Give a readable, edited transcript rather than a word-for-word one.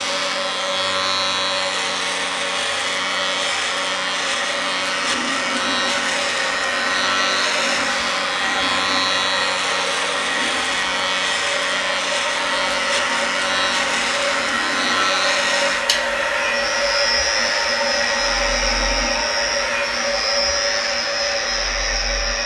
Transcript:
(no speech)